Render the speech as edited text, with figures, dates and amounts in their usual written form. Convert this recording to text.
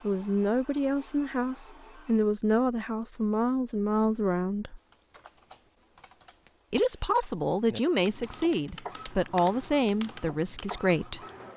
There was nobody else in the house, and there was no other house for miles and miles around. It is possible that you may succeed, but all the same, the risk is great.